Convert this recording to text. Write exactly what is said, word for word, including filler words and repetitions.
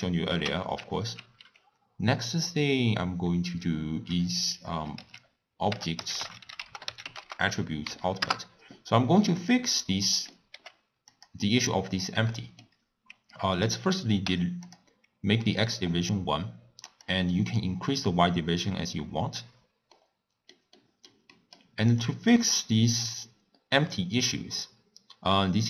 shown you earlier, of course. Next thing I'm going to do is um, objects attribute output. So I'm going to fix this, the issue of this empty. Uh, let's firstly make the x division one, and you can increase the y division as you want. And to fix these empty issues, uh, this